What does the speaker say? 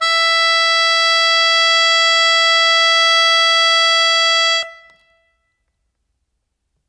(no speech)